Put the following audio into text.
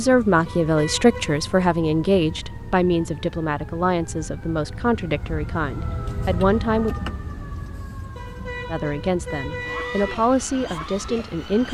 observe Machiavelli's strictures for having engaged, by means of diplomatic alliances of the most contradictory kind, at one time with the other against them, in a policy of distant and